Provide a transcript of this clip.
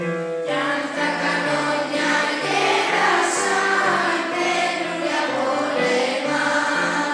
(no speech)